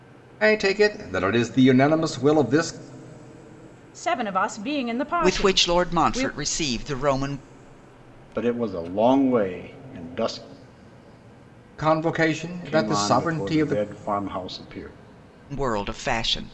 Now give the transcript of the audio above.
I take it that it is the unanimous will of this... 7 of us being in the party. With which Lord Montfort received the Roman... But it was a long way and dusk. Convocation that the sovereignty of the farmhouse appeared. World of fashion.